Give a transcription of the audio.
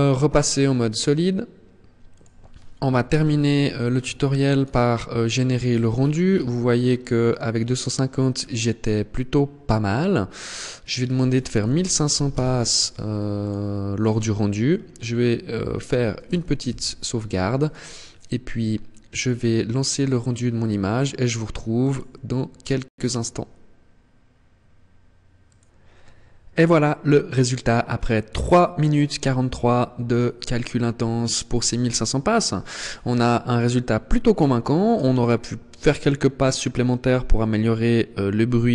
repasser au mode solide. On va terminer le tutoriel par générer le rendu. Vous voyez que avec 250 j'étais plutôt pas mal. Je vais demander de faire 1500 passes lors du rendu. Je vais faire une petite sauvegarde et puis je vais lancer le rendu de mon image et je vous retrouve dans quelques instants. Et voilà le résultat après 3 minutes 43 de calcul intense pour ces 1500 passes. On a un résultat plutôt convaincant. On aurait pu faire quelques passes supplémentaires pour améliorer le bruit